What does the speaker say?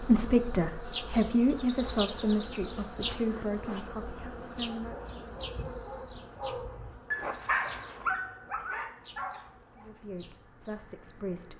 Inspector, have you ever solved the mystery of the 2 broken coffee cups found in my rebuke, thus expressed